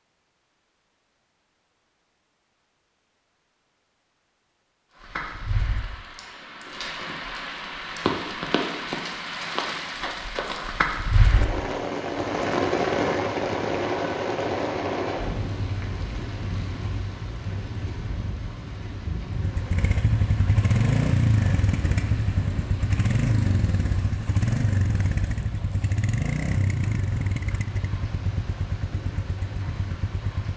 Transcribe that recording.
(no speech)